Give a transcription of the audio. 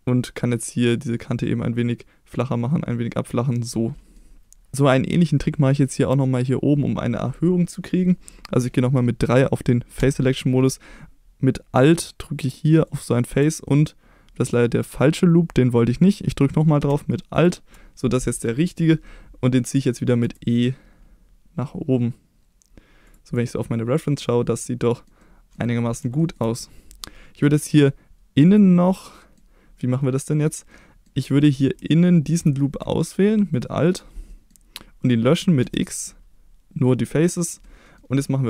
und kann jetzt hier diese Kante eben ein wenig flacher machen, ein wenig abflachen, so. So einen ähnlichen Trick mache ich jetzt hier auch nochmal hier oben, um eine Erhöhung zu kriegen. Also ich gehe nochmal mit 3 auf den Face Selection Modus. Mit Alt drücke ich hier auf so ein Face und das ist leider der falsche Loop, den wollte ich nicht. Ich drücke nochmal drauf mit Alt, so das ist jetzt der richtige und den ziehe ich jetzt wieder mit E nach oben. So, wenn ich so auf meine Reference schaue, das sieht doch einigermaßen gut aus. Ich würde jetzt hier innen noch, wie machen wir das denn jetzt? Ich würde hier innen diesen Loop auswählen mit Alt und ihn löschen mit X, nur die Faces. Und jetzt machen wir